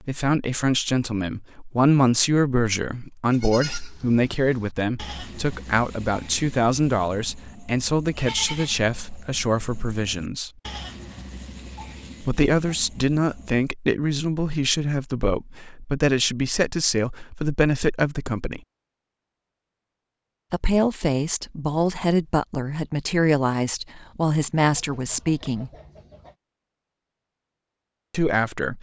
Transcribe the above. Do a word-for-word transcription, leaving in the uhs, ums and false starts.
They found a French gentleman, one Monsieur Berger, on board, whom they carried with them, took out about two thousand dollars, and sold the catch to the chef ashore for provisions. But the others did not think it reasonable he should have the boat, but that it should be set to sail for the benefit of the company. A pale-faced, bald-headed butler had materialized while his master was speaking. Two after,